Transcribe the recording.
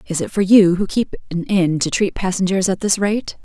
Is it for you, who keep an inn to treat passengers at this rate?